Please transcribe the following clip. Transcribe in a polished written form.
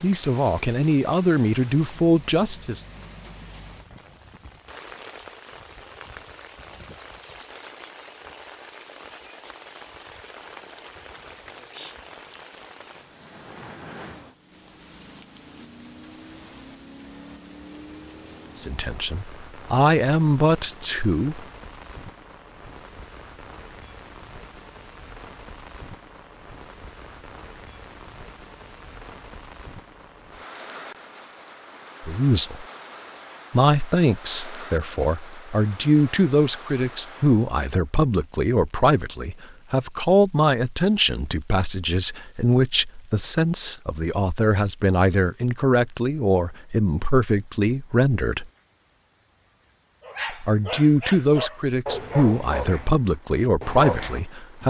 Least of all can any other meter do full justice. Intention. I am but two. Perusal. My thanks, therefore, are due to those critics who, either publicly or privately, have called my attention to passages in which the sense of the author has been either incorrectly or imperfectly rendered. Are due to those critics who, either publicly or privately, have